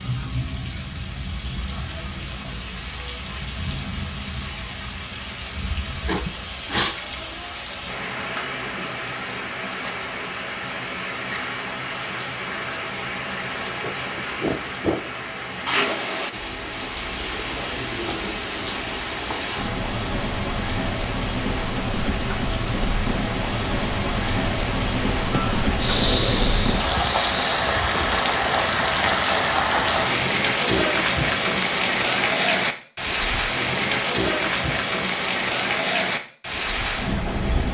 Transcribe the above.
(no speech)